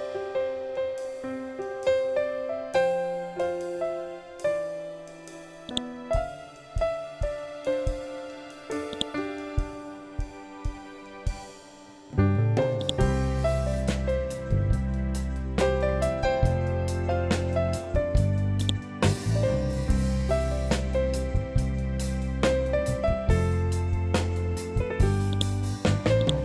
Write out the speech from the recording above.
(no speech)